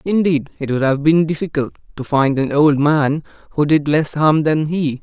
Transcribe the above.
Indeed, it would have been difficult to find an old man who did less harm than he.